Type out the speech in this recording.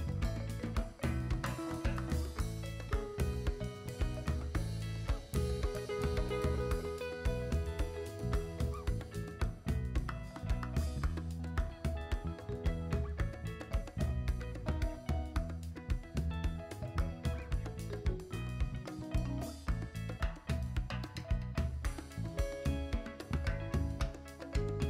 (no speech)